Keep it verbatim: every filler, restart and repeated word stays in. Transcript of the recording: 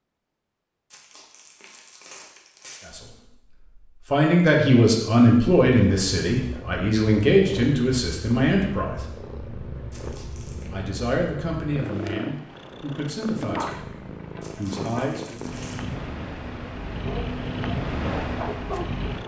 Castle. Finding that he was unemployed in this city, I easily engaged him to assist in my enterprise. I desired the company of a man who could sympathize with me, whose eyes